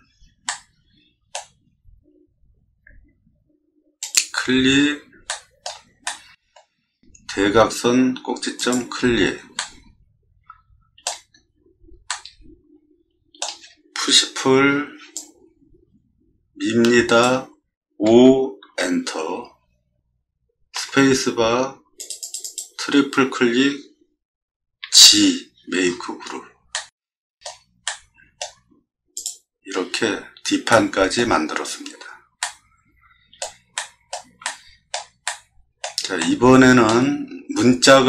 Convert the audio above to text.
클릭, 대각선 꼭지점 클릭, 푸시풀 밉니다. 5 엔터, 스페이스바, 트리플 클릭, G 메이크 그룹. 이렇게 뒷판까지 만들었습니다. 자, 이번에는 문짝을